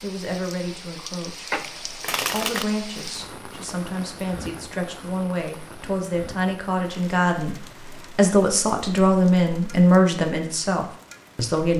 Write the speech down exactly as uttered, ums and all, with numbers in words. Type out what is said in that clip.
it was ever ready to encroach. All the branches she sometimes fancied stretched one way towards their tiny cottage and garden, as though it sought to draw them in and merge them in itself, as though he had